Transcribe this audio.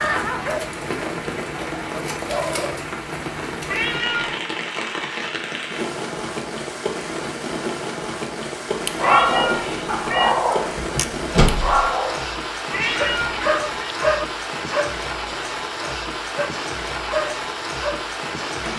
(no speech)